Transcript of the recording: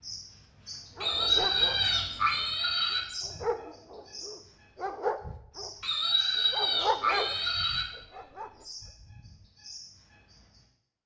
(no speech)